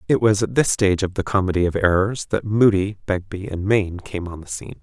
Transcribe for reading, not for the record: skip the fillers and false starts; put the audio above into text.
It was at this stage of the comedy of errors that Moody, Begbie, and Mayne came on the scene.